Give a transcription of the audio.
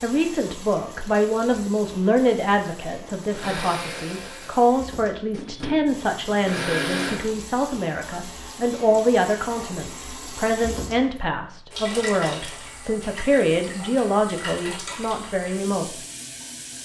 A recent book by one of the most learned advocates of this hypothesis calls for at least 10 such land bridges between South America and all the other continents, present and past, of the world, since a period geologically not very remote.